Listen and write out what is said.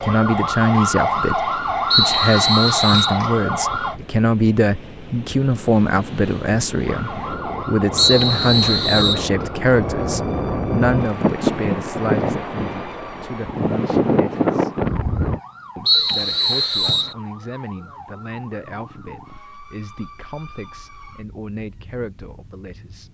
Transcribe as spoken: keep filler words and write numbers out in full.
cannot be the Chinese alphabet, which has more signs than words. It cannot be the cuneiform alphabet of Assyria, with its seven hundred arrow-shaped characters, none of which bear the slightest affinity to the Phoenician letters. That occurs to us on examining the Landa alphabet is the complex and ornate character of the letters.